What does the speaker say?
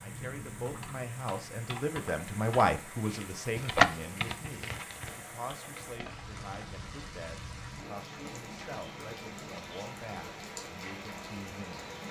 I carried the boat to my house and delivered them to my wife, who was of the same opinion with me. She caused her slaves to provide them with beds, while she herself led them to a warm bath and gave them clean linen.